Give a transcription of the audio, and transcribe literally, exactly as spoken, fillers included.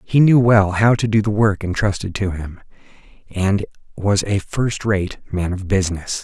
He knew well how to do the work entrusted to him, and was a first-rate man of business.